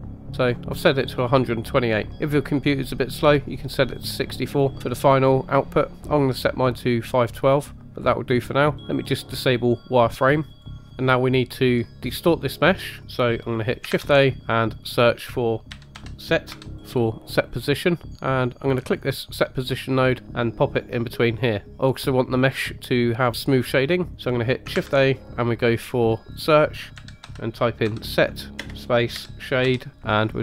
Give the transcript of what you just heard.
So I've set it to 128. If your computer's a bit slow, you can set it to 64 for the final output. I'm going to set mine to 512, but that will do for now. Let me just disable wireframe. And now we need to distort this mesh. So I'm going to hit Shift A and search for set position, and I'm going to click this set position node and pop it in between here. I also want the mesh to have smooth shading, so I'm going to hit Shift A and we go for search and type in set space shade, and we're